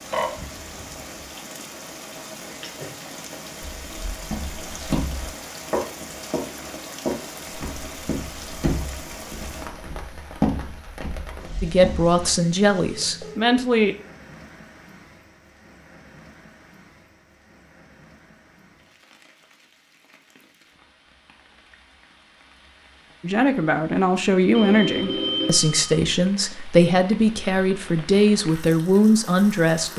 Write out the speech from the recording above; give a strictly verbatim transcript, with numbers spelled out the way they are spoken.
To get broths and jellies. Mentally... energetic about, and I'll show you energy. Missing stations, they had to be carried for days with their wounds undressed.